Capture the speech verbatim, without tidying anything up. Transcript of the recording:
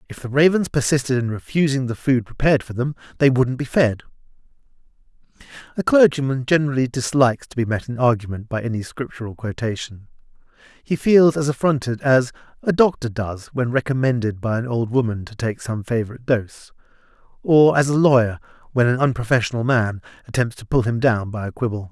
If the ravens persisted in refusing the food prepared for them, they wouldn't be fed. A clergyman generally dislikes to be met in argument by any scriptural quotation. He feels as affronted as a doctor does when recommended by an old woman to take some favourite dose, or as a lawyer when an unprofessional man attempts to pull him down by a quibble.